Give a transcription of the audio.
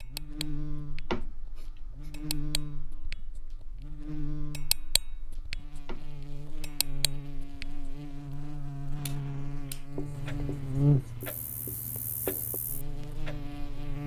(no speech)